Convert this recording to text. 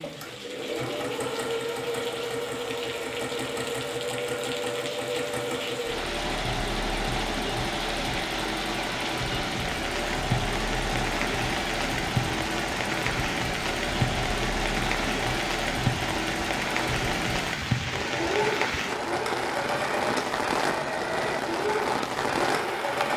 (no speech)